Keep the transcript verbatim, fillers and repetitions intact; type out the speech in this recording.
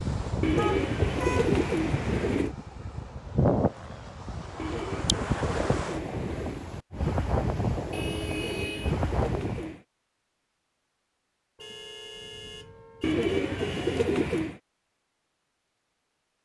(no speech)